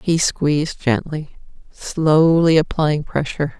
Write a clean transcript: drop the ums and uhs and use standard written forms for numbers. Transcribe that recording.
He squeezed gently, slowly applying pressure.